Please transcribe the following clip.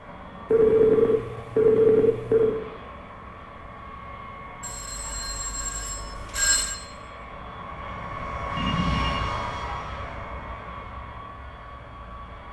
(no speech)